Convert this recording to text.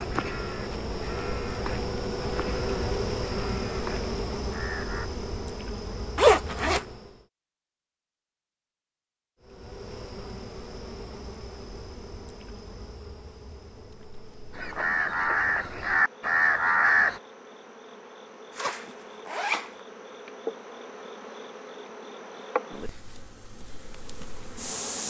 (no speech)